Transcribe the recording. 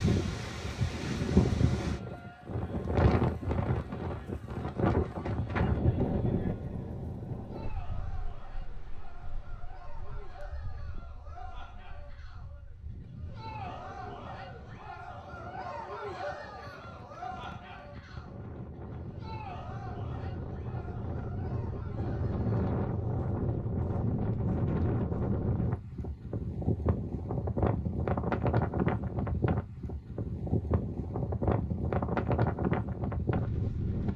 (no speech)